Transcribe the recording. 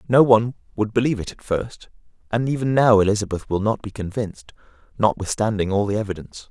No one would believe it at first, and even now Elizabeth will not be convinced, notwithstanding all the evidence.